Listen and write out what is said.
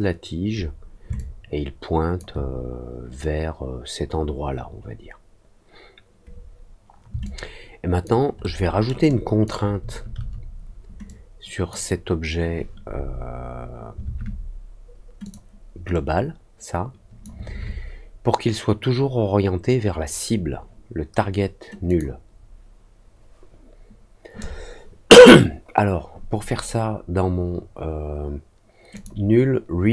la tige et il pointe vers cet endroit-là, on va dire. Et maintenant, je vais rajouter une contrainte sur cet objet global, ça, pour qu'il soit toujours orienté vers la cible, le target nul. Alors, pour faire ça, dans mon nul